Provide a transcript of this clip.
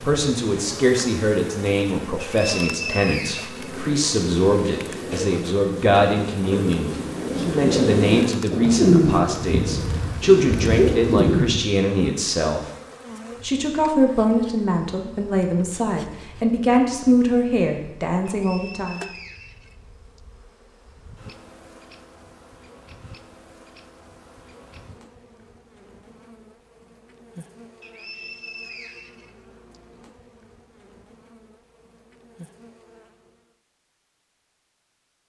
Persons who had scarcely heard its name were professing its tenets. Priests absorbed it as they absorbed God in communion. He mentioned the names of the recent apostates. Children drank it in like Christianity itself. She took off her bonnet and mantle and laid them aside, and began to smooth her hair, dancing all the time.